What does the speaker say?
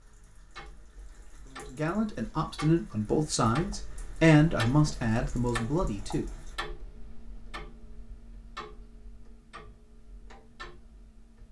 The most gallant and obstinate on both sides, and, I must add, the most bloody too.